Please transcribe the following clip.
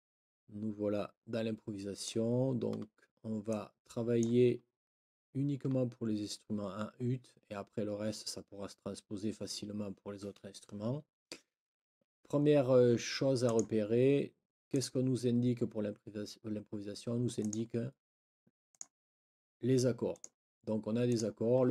Nous voilà dans l'improvisation. Donc, on va travailler uniquement pour les instruments en ut et après le reste, ça pourra se transposer facilement pour les autres instruments. Première chose à repérer, qu'est-ce qu'on nous indique pour l'improvisation? On nous indique les accords. Donc, on a des accords.